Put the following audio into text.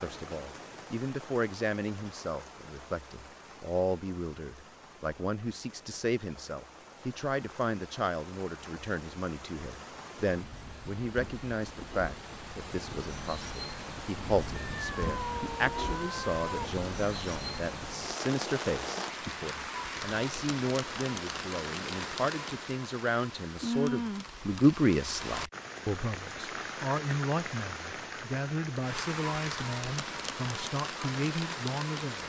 First of all, even before examining himself and reflecting, all bewildered, like one who seeks to save himself, he tried to find the child in order to return his money to him. Then, when he recognized the fact that this was impossible, he halted in despair. He actually saw that Jean Valjean, that sinister face, before him. An icy north wind was blowing and imparted to things around him a sort of lugubrious life. Four brothers are in like manner gathered by civilized man from stock created long ago.